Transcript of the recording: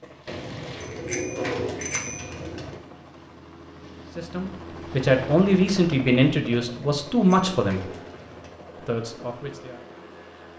System, which had only recently been introduced, was too much for them, 2/3 of which they are.